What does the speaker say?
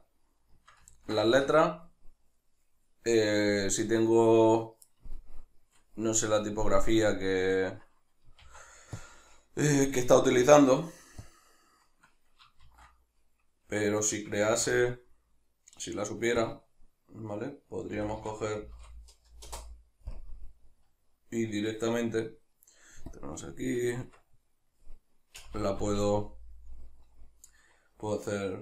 las letras. Si tengo, no sé, la tipografía que está utilizando. Pero si crease, si la supiera, ¿vale? Podríamos coger y directamente, tenemos aquí, la puedo hacer